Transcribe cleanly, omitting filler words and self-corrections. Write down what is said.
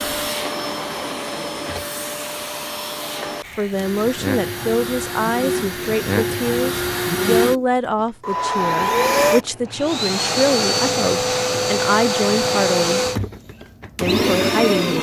For the emotion that filled his eyes with grateful tears, Joe led off the cheer, which the children shrilly echoed, and I joined heartily. Then for hiding